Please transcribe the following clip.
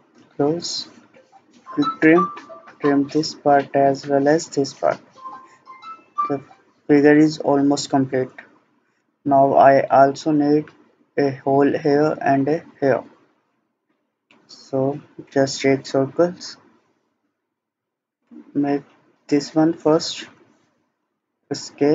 close. Trim this part as well as this part. The figure is almost complete. Now I also need a hole here and a here. So just take circles. Make this one first. Escape.